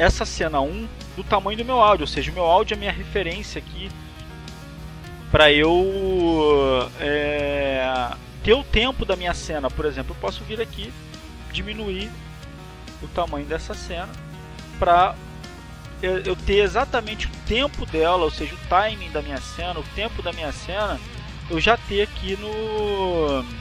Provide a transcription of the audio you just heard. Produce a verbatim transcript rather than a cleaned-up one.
essa cena um do tamanho do meu áudio, ou seja, o meu áudio é a minha referência aqui para eu é, ter o tempo da minha cena. Por exemplo, eu posso vir aqui, diminuir o tamanho dessa cena para eu ter exatamente o tempo dela, ou seja, o timing da minha cena, o tempo da minha cena, eu já ter aqui no